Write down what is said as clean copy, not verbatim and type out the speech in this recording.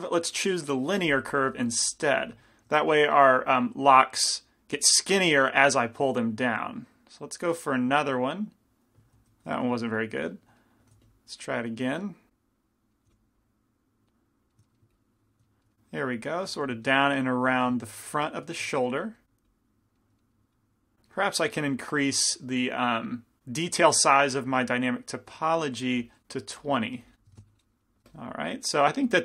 let's choose the linear curve instead. That way our locks get skinnier as I pull them down. So let's go for another one. That one wasn't very good. Let's try it again. There we go, sort of down and around the front of the shoulder. Perhaps I can increase the detail size of my dynamic topology to 20. All right, so I think that